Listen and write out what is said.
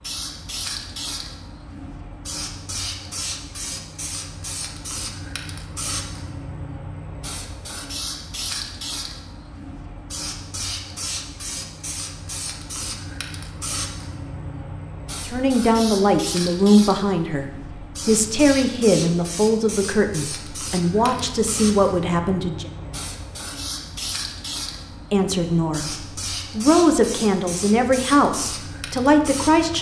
Turning down the lights in the room behind her, Miss Terry hid in the folds of the curtain and watched to see what would happen to Jack. Answered Nora. Rows of candles in every house to light the Christ